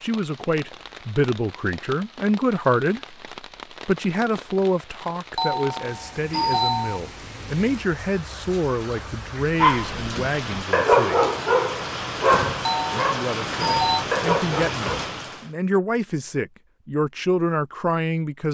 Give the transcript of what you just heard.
She was a quite biddable creature, and good-hearted, but she had a flow of talk that was as steady as a mill, and made your head soar like the drays and wagons in a city. Let us say, and can get no. And your wife is sick. Your children are crying because